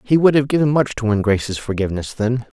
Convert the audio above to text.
He would have given much to win Grace's forgiveness then.